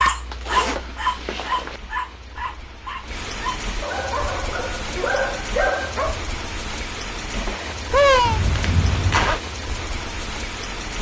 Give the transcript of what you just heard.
(no speech)